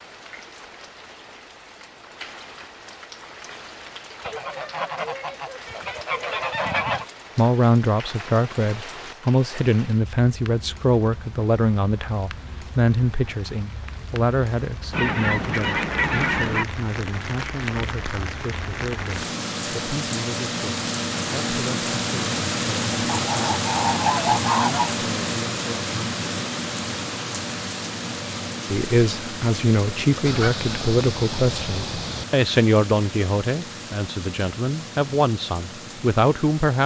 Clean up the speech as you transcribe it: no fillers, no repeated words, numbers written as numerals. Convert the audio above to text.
Small round drops of dark red, almost hidden in the fancy red scrollwork of the lettering on the towel. Manton Pictures, Inc. The latter had escaped me altogether. Naturally, neither Natasha nor her friends wished to hear of this, but Pink never whispered. That's the rest of the story. He is, as you know, chiefly directed to political questions. Senor Don Quixote, answered the gentleman, have one son, without whom perhaps